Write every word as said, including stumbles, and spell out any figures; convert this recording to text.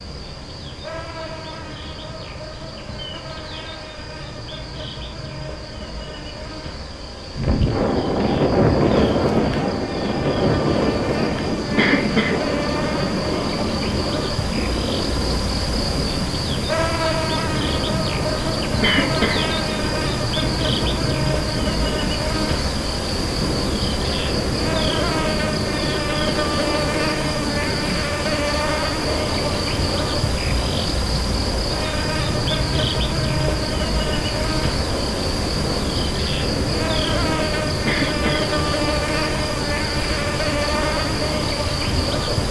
(no speech)